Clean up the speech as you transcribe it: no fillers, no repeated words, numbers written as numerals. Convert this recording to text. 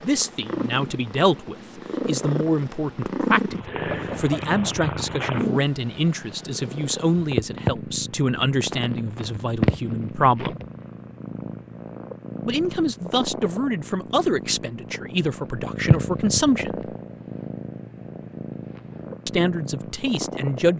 This theme, now to be dealt with, is the more important practically, for the abstract discussion of rent and interest is of use only as it helps to an understanding of this vital human problem. But income is thus diverted from other expenditure, either for production or for consumption. Standards of taste and judgment